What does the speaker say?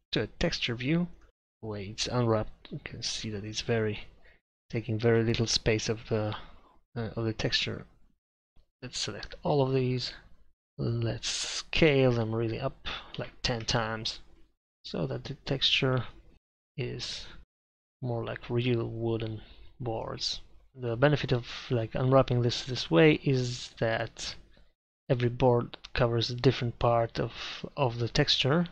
to a texture view. Where it's unwrapped, you can see that it's taking very little space of the texture. Let's select all of these. Let's scale them really up, like 10 times, so that the texture is more like real wooden boards. The benefit of like unwrapping this way is that every board covers a different part of the texture,